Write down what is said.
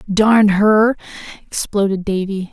"Darn her!" exploded Davy.